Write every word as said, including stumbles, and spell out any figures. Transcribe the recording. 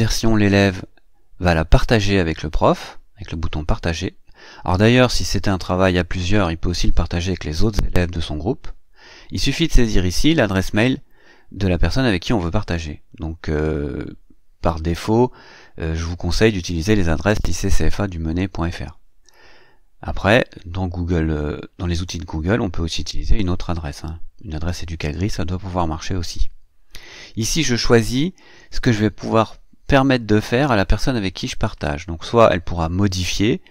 version, l'élève va la partager avec le prof, avec le bouton partager. Alors d'ailleurs, si c'était un travail à plusieurs, il peut aussi le partager avec les autres élèves de son groupe. Il suffit de saisir ici l'adresse mail de la personne avec qui on veut partager. Donc euh, par défaut, euh, je vous conseille d'utiliser les adresses lycée c f a du menet point f r. Après, dans Google, euh, dans les outils de Google, on peut aussi utiliser une autre adresse. Hein. Une adresse Educagri, ça doit pouvoir marcher aussi. Ici, je choisis ce que je vais pouvoir permettre de faire à la personne avec qui je partage. Donc soit elle pourra modifier